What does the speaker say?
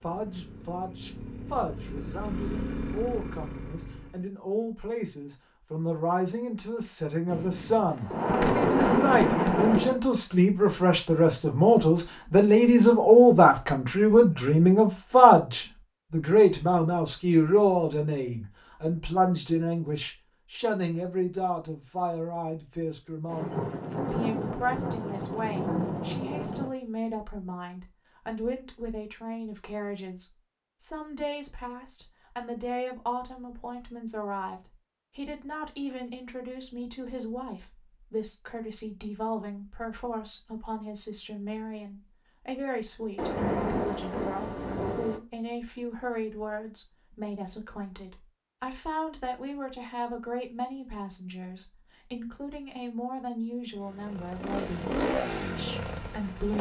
Fudge, fudge, fudge resounded in all companies and in all places, from the rising until the setting of the sun. Even at night, when gentle sleep refreshed the rest of mortals, the ladies of all that country were dreaming of fudge. The great Mowmowsky roared amain, and plunged in anguish, shunning every dart of fire-eyed fierce Grimalkin. Being pressed in this way, she hastily made up her mind, and went with a train of carriages. Some days passed, and the day of autumn appointments arrived. He did not even introduce me to his wife, this courtesy devolving perforce upon his sister Marian, a very sweet and intelligent girl, who, in a few hurried words, made us acquainted. I found that we were to have a great many passengers, including a more than usual number of ladies, Fish and Blue.